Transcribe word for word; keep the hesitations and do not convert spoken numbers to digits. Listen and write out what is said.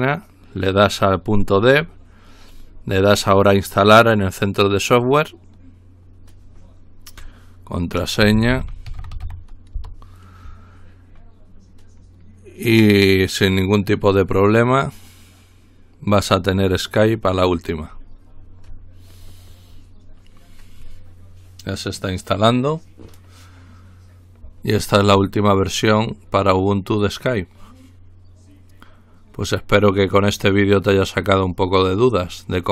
le das al punto dev, le das ahora a instalar en el centro de software, contraseña, y sin ningún tipo de problema vas a tener Skype a la última. Ya se está instalando y esta es la última versión para Ubuntu de Skype. Pues espero que con este vídeo te haya sacado un poco de dudas de cómo